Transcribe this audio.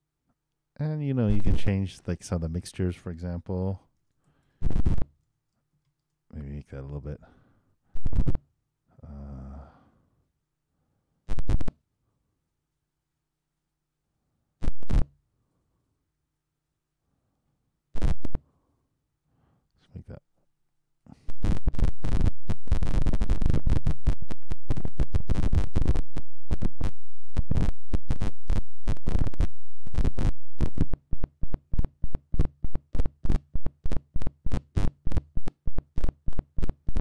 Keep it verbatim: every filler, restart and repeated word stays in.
And, you know, you can change like some of the mixtures, for example. Maybe make that a little bit. Uh, let's make that.